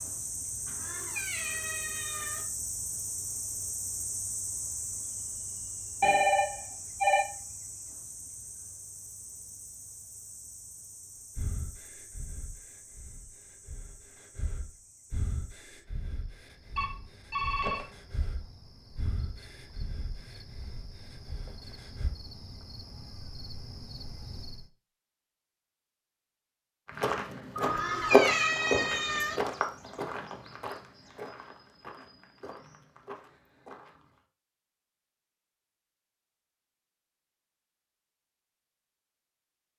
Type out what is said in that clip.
(no speech)